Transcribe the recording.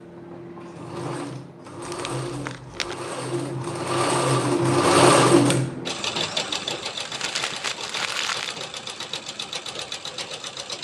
(no speech)